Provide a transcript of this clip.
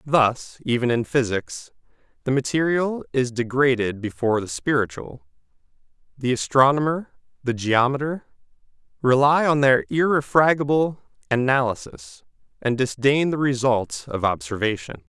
Thus, even in physics, the material is degraded before the spiritual. The astronomer, the geometer, rely on their irrefragable analysis and disdain the results of observation.